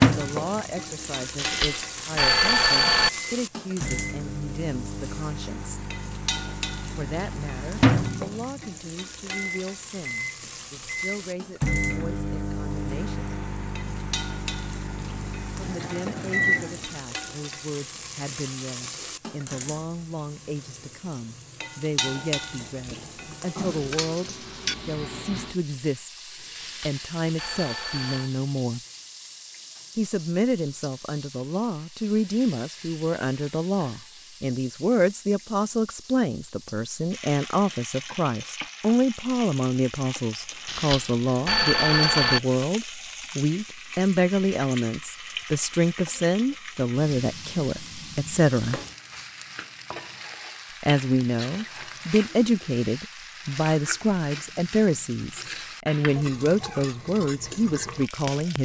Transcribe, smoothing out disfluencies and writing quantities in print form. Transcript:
When the law exercises its higher function, it accuses and condemns the conscience. For that matter, the law continues to reveal sin. It still raises its voice in condemnation. From the dim ages of the past, those words had been read. In the long, long ages to come, they will yet be read, until the world shall cease to exist and time itself be known no more. He submitted himself under the law to redeem us who were under the law. In these words, the apostle explains the person and office of Christ. Only Paul among the apostles calls the law the omens of the world, weak and beggarly elements, the strength of sin, the letter that killeth, etc. As we know, been educated by the scribes and Pharisees, and when he wrote those words, he was recalling his